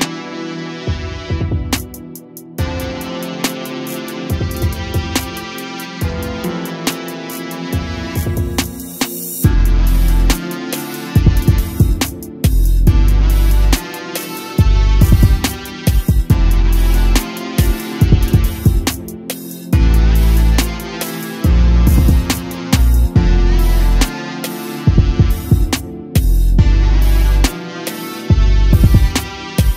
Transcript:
(no speech)